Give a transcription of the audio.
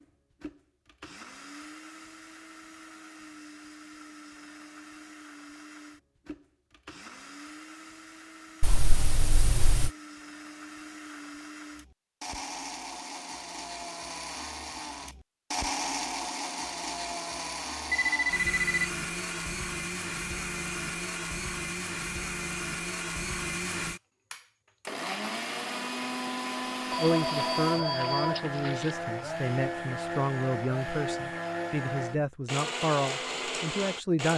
Owing to the firm and ironical resistance they met from a strong-willed young person, see that his death was not far off, and to actually die